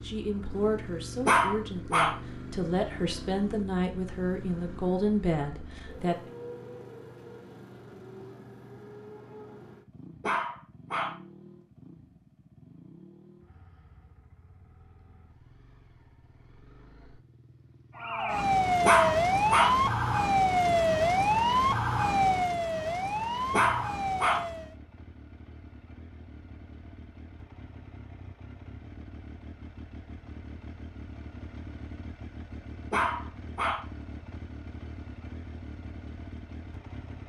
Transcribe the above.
She implored her so urgently to let her spend the night with her in the golden bed that